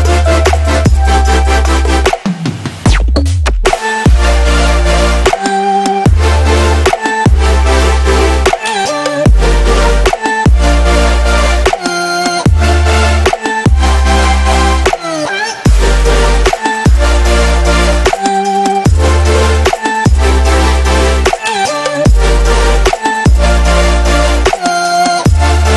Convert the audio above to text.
(no speech)